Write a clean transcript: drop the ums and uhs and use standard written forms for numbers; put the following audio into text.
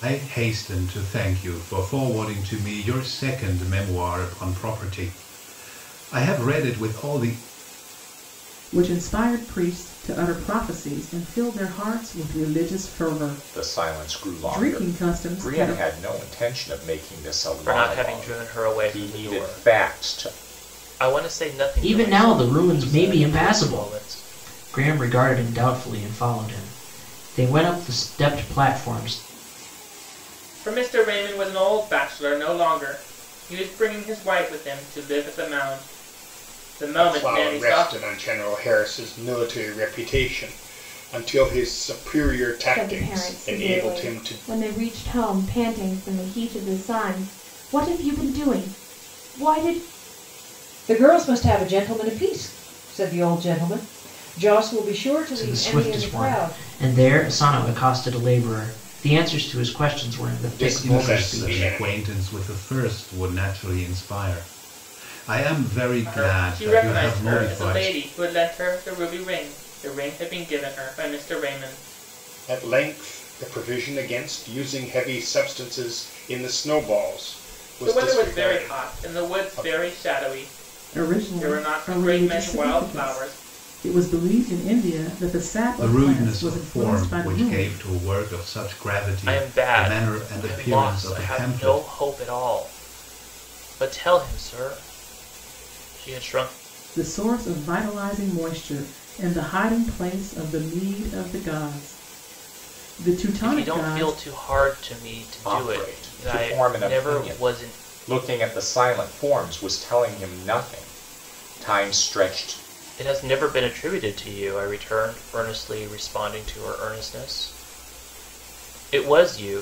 I hasten to thank you for forwarding to me your second memoir upon property. I have read it with all the... which inspired priests to utter prophecies and filled their hearts with religious fervor. The silence grew longer. Drinking customs... Brienne had no intention of making this a monologue. For not having driven her away from the door. He needed facts to... I want to say nothing. Even now the ruins may be impassable. Graham regarded him doubtfully and followed him. They went up the stepped platforms. For Mr. Raymond was an old bachelor no longer. He was bringing his wife with him to live at the Mound. The moment Manny rested on General Harris's military reputation until his superior tactics enabled him to... When they reached home, panting from the heat of the sun, "What have you been doing? Why did..." "The girls must have a gentleman apiece," said the old gentleman. "Joss will be sure to leave any in the crowd." And there Asano accosted a laborer. The answers to his questions were in the thick vulgar speech. An acquaintance with the first would naturally inspire. I am very glad that you have modified... She recognized her as a lady who had lent her the ruby ring. The ring had been given her by Mr. Raymond. At length, the provision against using heavy substances in the snowballs was disregarded. The weather was very hot, and the woods very shadowy. Originally, there were not a great many wildflowers. It was believed in India that the sap of plants was influenced by the moon. The rudeness of form which gave to a work of such gravity the manner and appearance of the pamphlet. I have no hope at all. But tell him, sir. She had shrunk. The source of vitalizing moisture and the hiding place of the mead of the gods. The Teutonic gods... If you don't feel too hard to me to do it, that I never was in... Looking at the silent forms was telling him nothing. Time stretched. It has never been attributed to you, I returned, earnestly responding to her earnestness. It was you